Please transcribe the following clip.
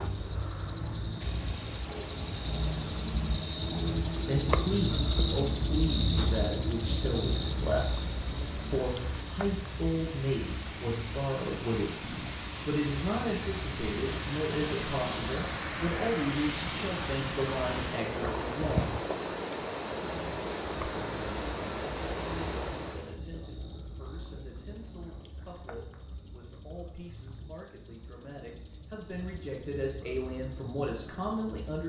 But it is not anticipated, nor is it possible, that all readers shall think the line accurate wrong. The tinted verse and the tinselled couplet, with all pieces markedly dramatic, have been rejected as alien from what is commonly understood